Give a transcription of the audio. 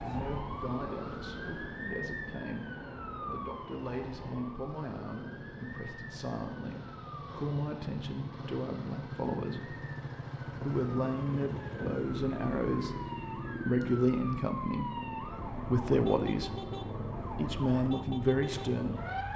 No viaduct. The as it came. The doctor laid his hand upon my arm and pressed it silently, to call my attention to our black followers, who were laying their bows and arrows regularly in company with their waddies, each man looking very stern